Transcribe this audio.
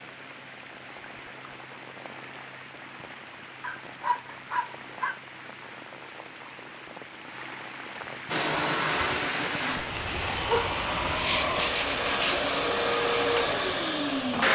(no speech)